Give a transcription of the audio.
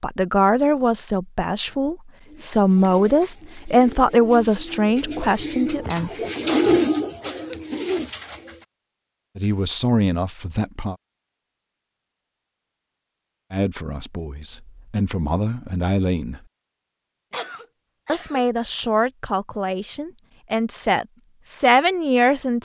But the gardener was so bashful, so modest, and thought it was a strange question to answer. But he was sorry enough for that part. Bad for us boys, and for Mother and Aileen. Alice made a short calculation and said, 7 years and